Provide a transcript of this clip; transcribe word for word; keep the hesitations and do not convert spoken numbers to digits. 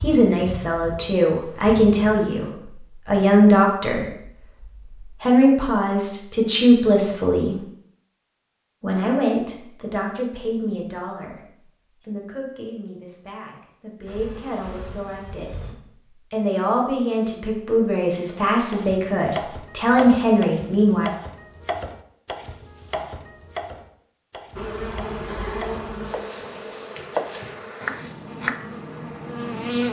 He's a nice fellow, too, I can tell you. A young doctor." Henry paused to chew blissfully. "When I went, the doctor paid me a dollar, and the cook gave me this bag. The big kettle was selected, and they all began to pick blueberries as fast as they could, telling Henry, meanwhile,